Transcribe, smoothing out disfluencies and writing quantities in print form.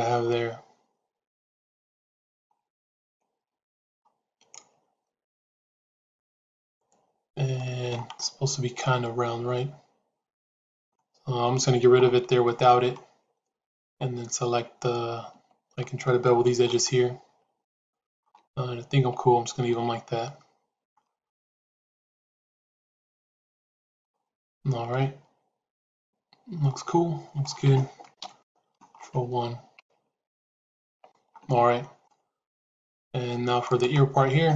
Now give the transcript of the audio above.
I have there. And it's supposed to be kind of round, right? So I'm just going to get rid of it there without it, and then select I can try to bevel these edges here. And I think I'm cool. I'm just going to leave them like that. All right. Looks cool. Looks good. Control 1. All right. And now for the ear part here.